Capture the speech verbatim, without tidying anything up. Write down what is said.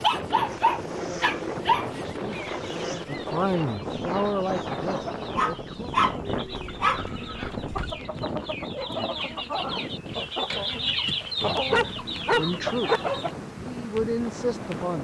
Fine, shower like this. In truth, we would insist upon